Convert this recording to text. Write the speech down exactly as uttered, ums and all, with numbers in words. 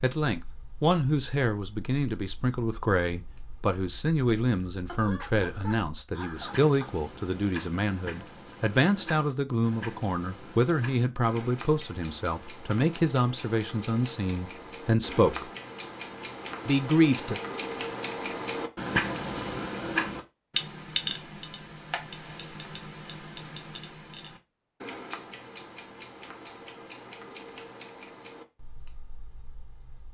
At length, one whose hair was beginning to be sprinkled with gray, but whose sinewy limbs and firm tread announced that he was still equal to the duties of manhood, advanced out of the gloom of a corner, whither he had probably posted himself to make his observations unseen, and spoke. "Be grieved."